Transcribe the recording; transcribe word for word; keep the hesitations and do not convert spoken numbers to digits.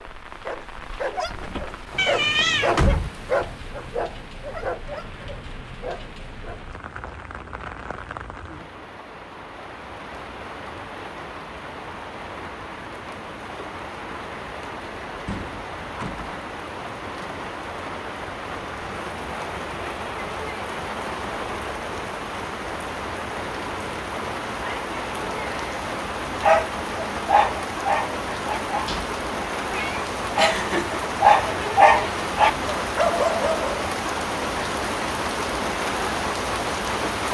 (no speech)